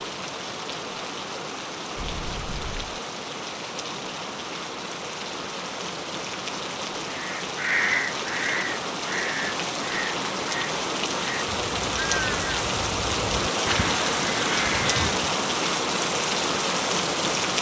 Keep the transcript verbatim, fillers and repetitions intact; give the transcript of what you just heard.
(no speech)